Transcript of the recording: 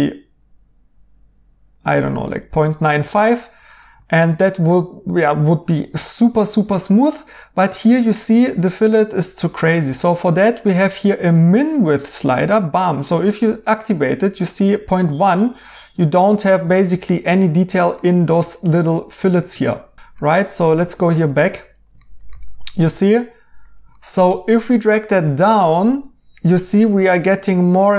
I don't know, like 0.95. And that would be super smooth. But here you see the fillet is too crazy. So for that, we have here a min width slider, bam. So if you activate it, you see 0.1, you don't have basically any detail in those little fillets here, right? So let's go here back. You see? So if we drag that down, you see we are getting more